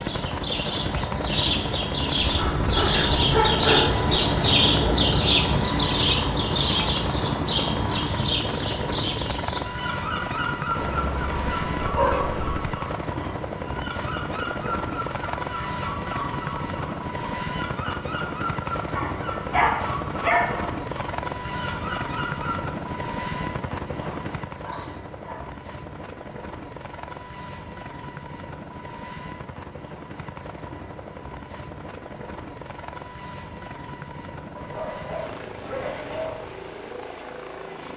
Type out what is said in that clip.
(no speech)